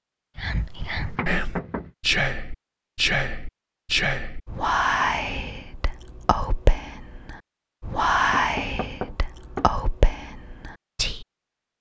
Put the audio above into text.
Wide open, wide open. T